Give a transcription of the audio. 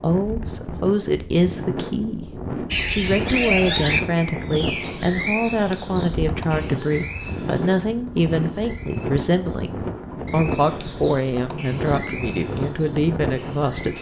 Oh, suppose it is the key. She raked away again frantically and hauled out a quantity of charred debris, but nothing even faintly resembling. Unlocked 4 a.m. and dropped immediately into a deep and exhausted